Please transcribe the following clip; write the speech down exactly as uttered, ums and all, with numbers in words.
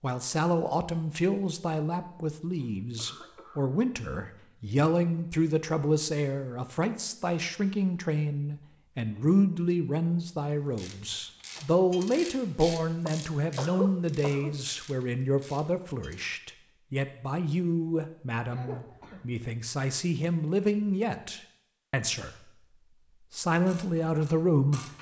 While sallow autumn fills thy lap with leaves, Or winter, yelling through the troublous air, Affrights thy shrinking train, and rudely rends thy robes. Though later born than to have known the days Wherein your father flourished, yet by you, Madam, methinks I see him living yet. Answer." Silently out of the room.